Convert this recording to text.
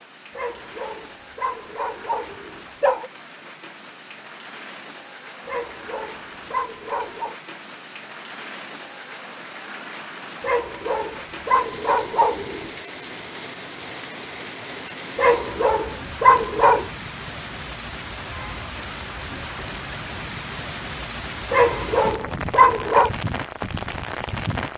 (no speech)